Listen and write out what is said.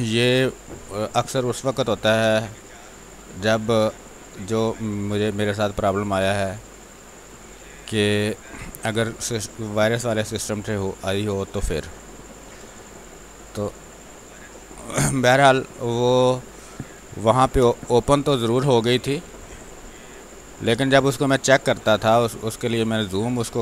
ये अक्सर उस वक़्त होता है जब जो मेरे साथ प्रॉब्लम आया है कि अगर वायरस वाले सिस्टम से आई हो तो फिर तो बहरहाल वो वहाँ पे ओपन तो ज़रूर हो गई थी, लेकिन जब उसको मैं चेक करता था उसके लिए मैंने ज़ूम उसको